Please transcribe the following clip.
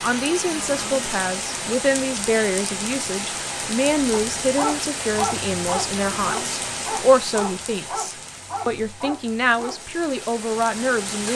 On these ancestral paths, within these barriers of usage, man moves hidden and secure as the animals in their haunts. Or so he thinks. But your thinking now is purely overwrought nerves and